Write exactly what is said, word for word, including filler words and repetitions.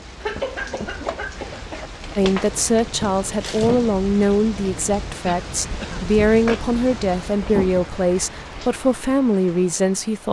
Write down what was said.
claimed that Sir Charles had all along known the exact facts bearing upon her death and burial place, but for family reasons he thought